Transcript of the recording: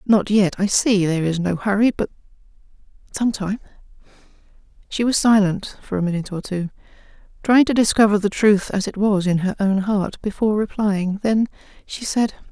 Not yet. I see there is no hurry, but sometime. She was silent for a minute or two, trying to discover the truth as it was in her own heart before replying. Then she said,